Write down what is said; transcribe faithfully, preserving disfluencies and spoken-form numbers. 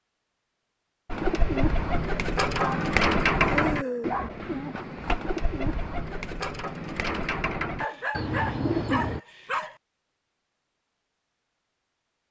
(no speech)